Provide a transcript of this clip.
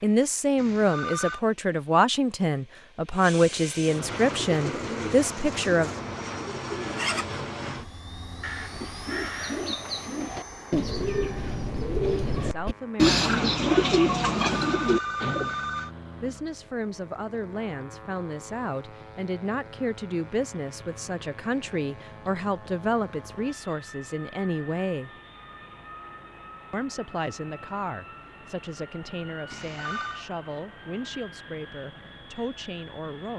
In this same room is a portrait of Washington, upon which is the inscription, "This picture of..." in South America. Business firms of other lands found this out and did not care to do business with such a country or help develop its resources in any way. Farm supplies in the car, such as a container of sand, shovel, windshield scraper, tow chain, or rope.